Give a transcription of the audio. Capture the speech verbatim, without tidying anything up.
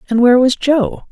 And where was Joe?